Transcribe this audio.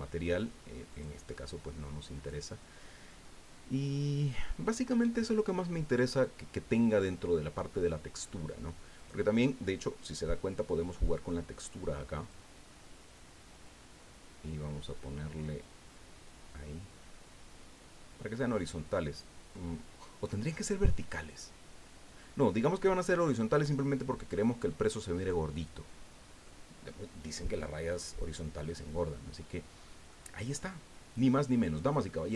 material, en este caso pues no nos interesa. Y básicamente eso es lo que más me interesa que tenga dentro de la parte de la textura, ¿no? Porque también, de hecho, si se da cuenta, podemos jugar con la textura acá. Y vamos a ponerle ahí, para que sean horizontales. O tendrían que ser verticales. No, digamos que van a ser horizontales simplemente porque queremos que el preso se mire gordito. Dicen que las rayas horizontales engordan, así que ahí está, ni más ni menos, damas y caballeros.